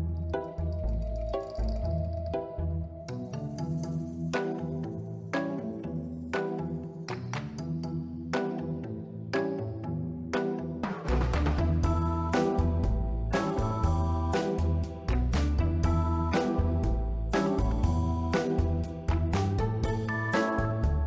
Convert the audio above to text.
(no speech)